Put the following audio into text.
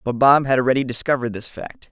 but Bob had already discovered this fact.